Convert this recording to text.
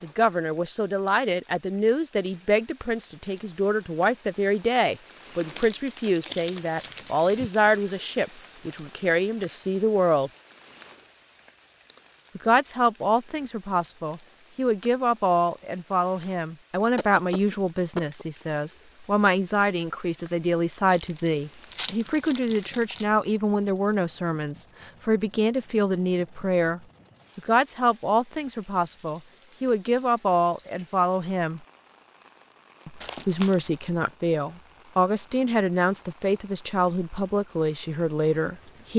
The governor was so delighted at the news that he begged the prince to take his daughter to wife that very day. But the prince refused, saying that all he desired was a ship which would carry him to see the world. With God's help, all things were possible. He would give up all and follow him. I went about my usual business, he says, while my anxiety increased as I daily sighed to thee. He frequented the church now even when there were no sermons, for he began to feel the need of prayer. With God's help, all things were possible. He would give up all and follow him, whose mercy cannot fail. Augustine had announced the faith of his childhood publicly, she heard later.